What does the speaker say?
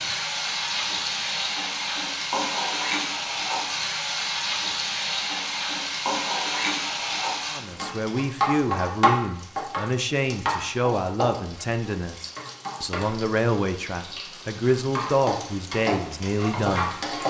Where we few have room, unashamed to show our love and tenderness. Along the railway track, a grizzled dog whose day is nearly done.